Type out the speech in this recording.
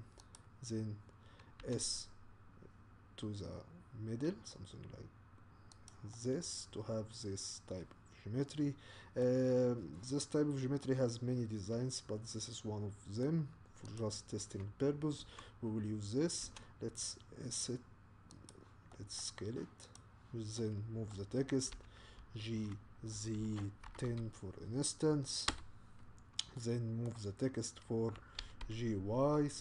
then S to the middle, something like this, to have this type of geometry. This type of geometry has many designs, but this is one of them. For just testing purpose, we will use this. Let's scale it. We then move the text GZ10 for instance, then move the text for GY